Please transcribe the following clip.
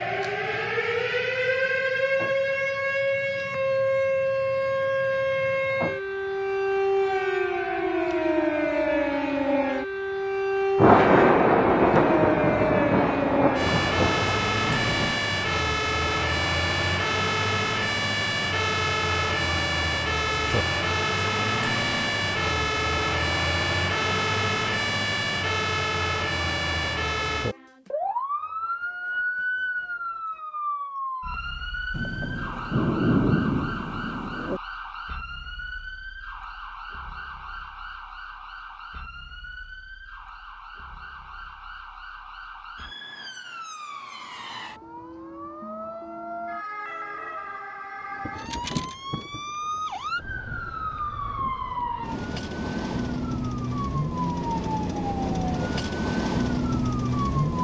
(no speech)